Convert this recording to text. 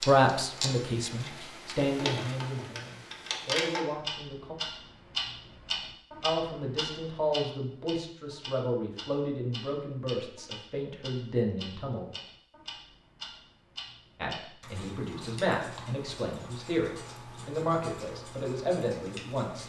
Perhaps from the casement, standing hand in hand, there watching the cult. Out from the distant halls, the boisterous revelry floated in broken bursts of faint-heard din and tumult. And he produced his map and explained his theory in the marketplace, but it was evidently once